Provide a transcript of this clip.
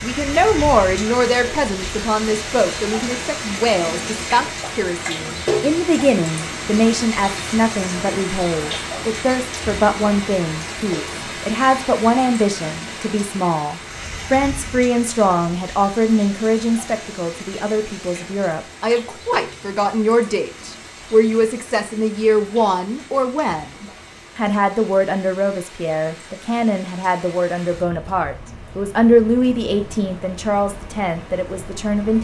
We can no more ignore their presence upon this boat than we can accept whales to spout kerosene. In the beginning, the nation asks nothing but repose. It thirsts for but one thing, peace. It has but one ambition, to be small. France, free and strong, had offered an encouraging spectacle to the other peoples of Europe. I have quite forgotten your date. Were you a success in the year 1, or when? Had the word under Robespierre. The cannon had the word under Bonaparte. It was under Louis XVIII and Charles X that it was the turn of